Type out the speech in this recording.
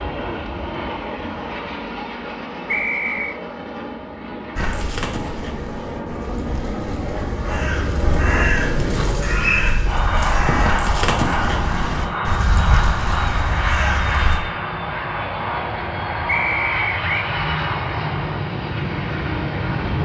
(no speech)